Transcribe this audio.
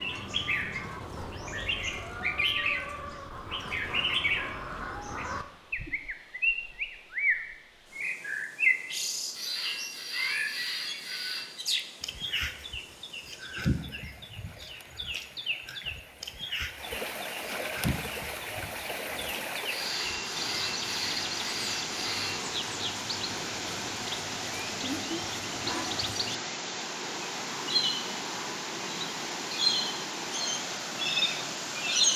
(no speech)